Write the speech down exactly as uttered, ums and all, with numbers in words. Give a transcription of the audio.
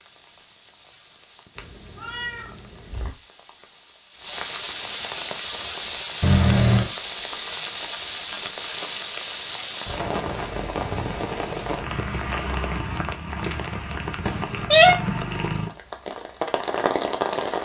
(no speech)